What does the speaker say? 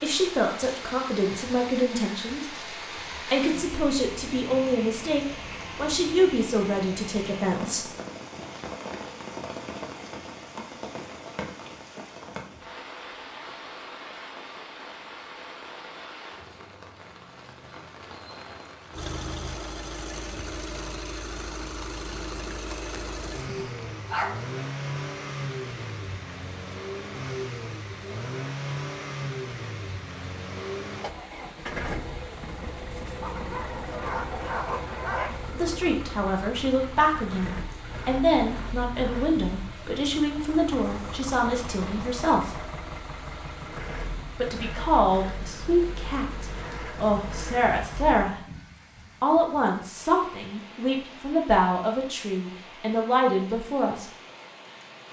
If she felt such confidence in my good intentions, and could suppose it to be only a mistake, why should you be so ready to take offense?" The street, however, she looked back again, and then, not at a window, but issuing from the door, she saw Miss Tilney herself. But to be called a sweet cat! Oh, Sarah, Sarah! All at once something leaped from the bough of a tree and alighted before us.